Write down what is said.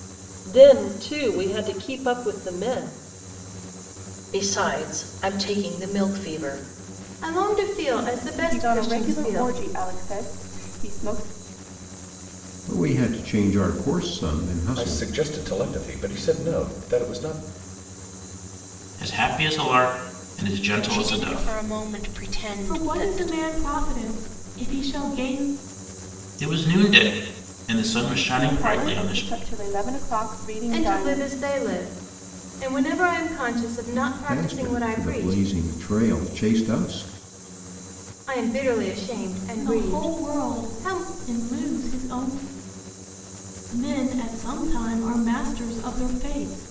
Then, too, we had to keep up with the men. Besides, I'm taking the milk fever. I long to feel as the best Christians feel. Orgy, Alex said. He smoked. We had to change our course some and hustle. I suggested telepathy, but he said no, that it was not. As happy as a lark and as gentle as a dove. For a moment pretend. For what is a man profited if he shall gain? It was noonday, and the sun was shining brightly on the ship. And to live as they live. And whenever I am conscious of not practicing what I preach, the blazing trail chased us. I am bitterly ashamed and grieved. The whole world helps him lose his own. Men at some time are masters of their fate.